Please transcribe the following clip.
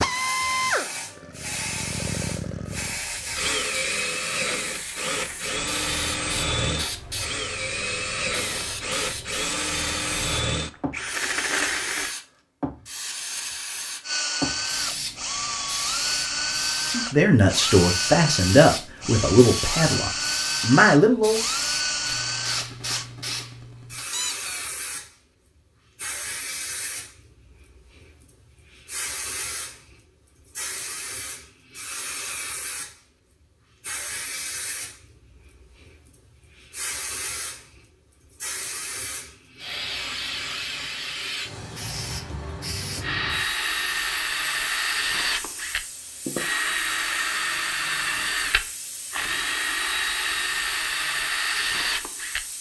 Their nut store fastened up with a little padlock. My little old...